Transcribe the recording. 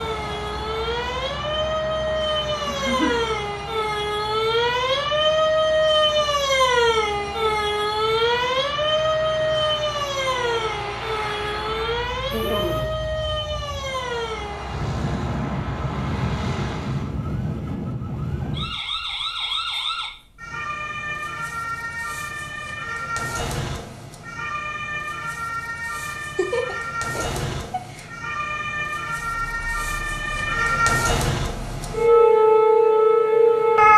(no speech)